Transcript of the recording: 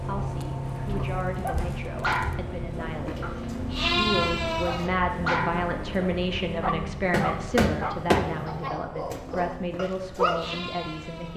Halsey, the majority of Nitro, had been annihilated. Shield was mad from the violent termination of an experiment similar to that now in development. Breath made little swirls and eddies in the